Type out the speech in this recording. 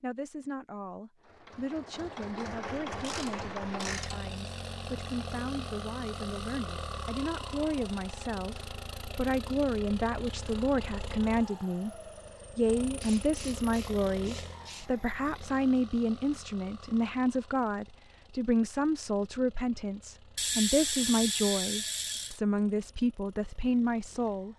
Now this is not all. Little children do have words taken into them many times, which confound the wise and the learned. I do not glory of myself, but I glory in that which the Lord hath commanded me. Yea, and this is my glory, that perhaps I may be an instrument in the hands of God, to bring some soul to repentance. And this is my joy. Among this people doth pain my soul,